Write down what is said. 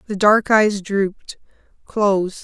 The dark eyes drooped, closed.